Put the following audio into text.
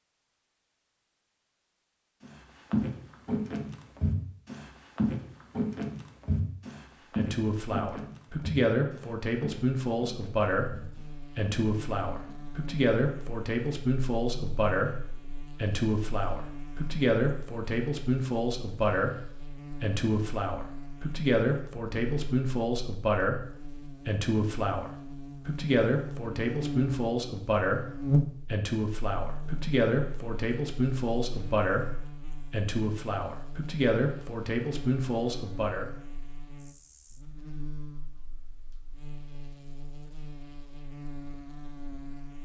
and 2 of flour. Cook together 4 tablespoonfuls of butter and 2 of flour. Cook together 4 tablespoonfuls of butter and 2 of flour. Cook together 4 tablespoonfuls of butter and 2 of flour. Cook together 4 tablespoonfuls of butter and 2 of flour. Cook together 4 tablespoonfuls of butter and 2 of flour. Cook together 4 tablespoonfuls of butter and 2 of flour. Cook together 4 tablespoonfuls of butter